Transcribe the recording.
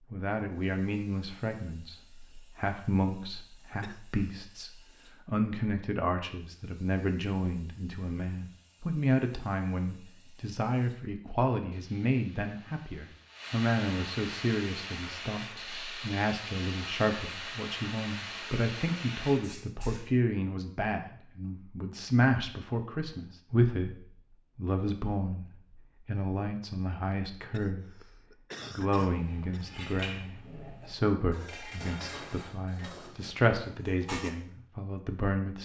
Without it we are meaningless fragments, half monks, half beasts, unconnected arches that have never joined into a man. Point me out a time when desire for equality has made them happier." Her manner was so serious that he stopped, and asked her a little sharply what she wanted. "But I think you told us the Porphyrion was bad, and would smash before Christmas." "With it, love is born, and alights on the highest curve, glowing against the grey, sober against the fire." Distressed at the day's beginning that followed the burning of the